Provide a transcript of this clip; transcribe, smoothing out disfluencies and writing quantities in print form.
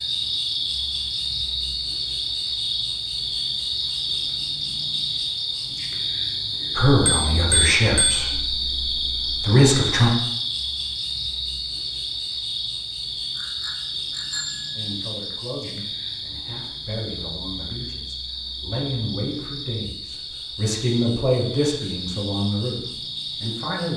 Heard on the other ships. The risk of Trump. In colored clothing and half buried along the beaches, lay in wait for days, risking the play of disputings along the route, and finally